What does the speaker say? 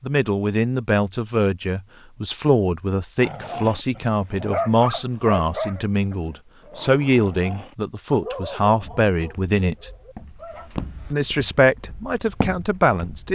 The middle within the belt of verdure was floored with a thick, flossy carpet of moss and grass intermingled, so yielding that the foot was half buried within it. In this respect might have counterbalanced